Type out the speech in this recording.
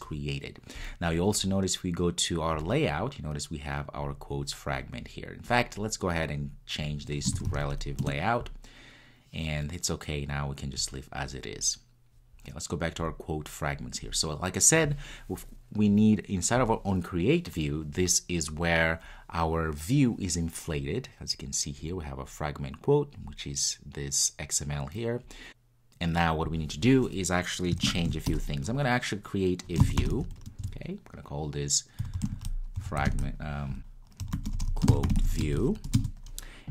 created. Now you also notice if we go to our layout, you notice we have our quotes fragment here. In fact, let's go ahead and change this to relative layout, and it's okay now. We can just leave as it is. Okay, let's go back to our quote fragments here. So like I said, we need, inside of our onCreate view, this is where our view is inflated. As you can see here, we have a fragment quote, which is this XML here. And now what we need to do is actually change a few things. I'm going to actually create a view. Okay, I'm going to call this fragment quote view.